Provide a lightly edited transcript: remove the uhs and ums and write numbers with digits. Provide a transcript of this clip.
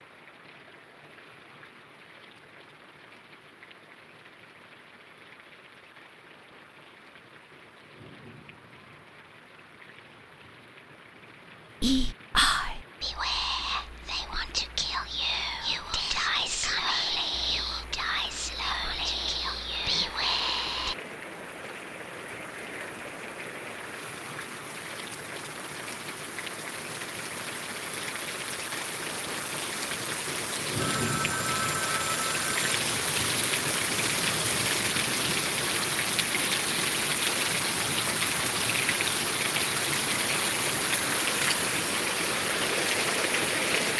E.I. Beware, they want to kill you. You will die slowly. You will die slowly. Kill you. Beware.